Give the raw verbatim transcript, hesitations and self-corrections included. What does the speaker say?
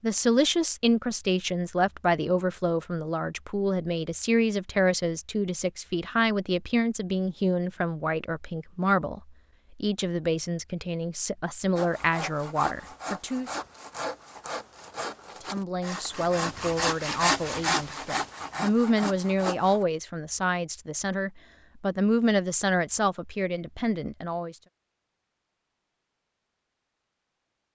The siliceous incrustations left by the overflow from the large pool had made a series of terraces two to six feet high with the appearance of being hewn from white or pink marble, each of the basins containing a similar azure water. For two tumbling, swelling forward, an awful agent of death. The movement was nearly always from the sides to the center, but the movement of the center itself appeared independent and always took